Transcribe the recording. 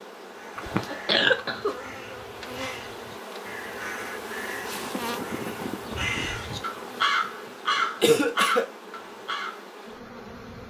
(no speech)